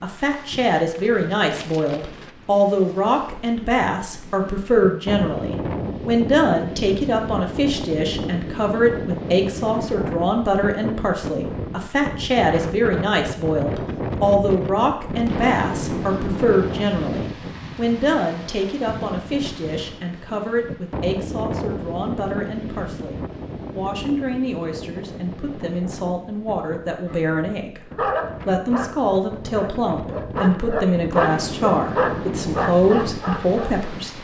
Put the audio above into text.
A fat shad is very nice boiled, although rock and bass are preferred generally. When done, take it up on a fish dish and cover it with egg sauce or drawn butter and parsley. A fat shad is very nice boiled, although rock and bass are preferred generally. When done, take it up on a fish dish and cover it with egg sauce or drawn butter and parsley. Wash and drain the oysters and put them in salt and water that will bear an egg. Let them scald until plump, and put them in a glass jar with some cloves and whole peppers.